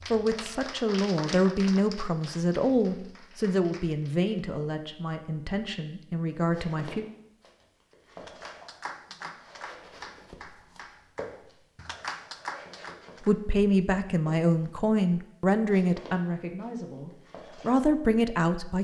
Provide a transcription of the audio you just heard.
For with such a law there would be no promises at all, since it would be in vain to allege my intention in regard to my future. Would pay me back in my own coin, rendering it unrecognizable. Rather bring it out by